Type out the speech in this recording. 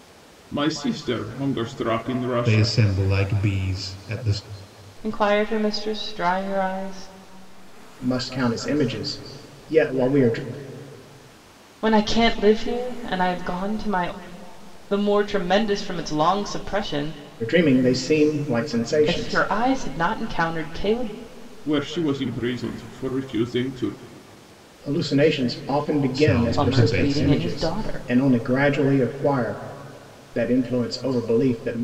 My sister hunger-struck in Russia. They assemble like bees at this. Inquired her mistress, drying her eyes. Must count as images. Yet while we are... When I can't live here, and I have gone to my... the more tremendous from its long suppression... For dreaming, they seem like sensations. If your eyes had not encountered Caleb... Where she was imprisoned for refusing to... Hallucinations often begin as persistent images, and only gradually acquire that influence over belief that